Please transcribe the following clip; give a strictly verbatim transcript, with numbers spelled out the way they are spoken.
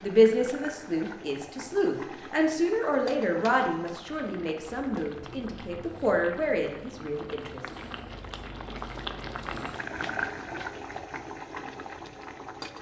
The business of a sleuth is to sleuth, and sooner or later Roddy must surely make some move to indicate the quarter wherein he's really interested.